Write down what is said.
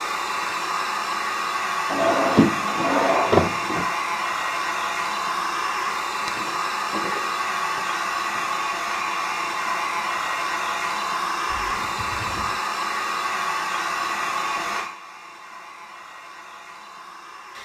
(no speech)